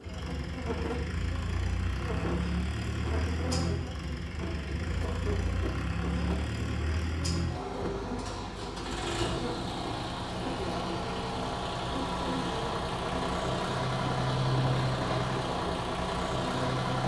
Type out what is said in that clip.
(no speech)